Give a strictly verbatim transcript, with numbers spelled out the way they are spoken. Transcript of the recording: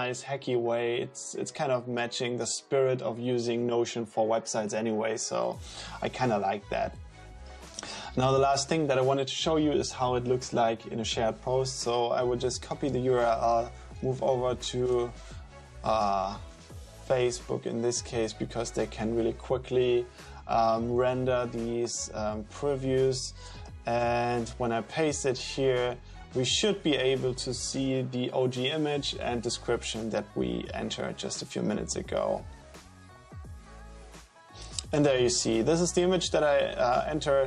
nice hacky way. It's it's kind of matching the spirit of using Notion for websites anyway, so I kind of like that. Now the last thing that I wanted to show you is how it looks like in a shared post. So I will just copy the U R L, move over to uh, Facebook in this case, because they can really quickly um, render these um, previews, and when I paste it here, we should be able to see the O G image and description that we entered just a few minutes ago. And there you see, this is the image that I uh, entered